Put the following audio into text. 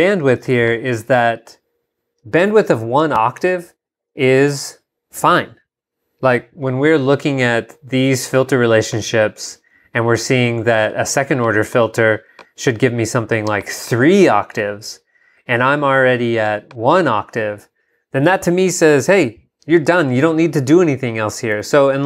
bandwidth here is that bandwidth of 1 octave is fine. Like when we're looking at these filter relationships and we're seeing that a second order filter should give me something like 3 octaves and I'm already at 1 octave, then that to me says, hey, you're done. You don't need to do anything else here. So